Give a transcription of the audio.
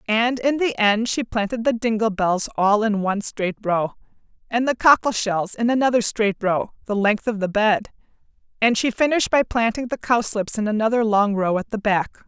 And in the end, she planted the dingle bells all in one straight row, and the cockle shells in another straight row, the length of the bed. And she finished by planting the cowslips in another long row at the back.